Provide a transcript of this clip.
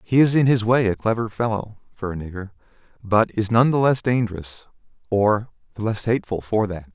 He is in his way a clever fellow for a nigger, but is none the less dangerous, or the less hateful for that.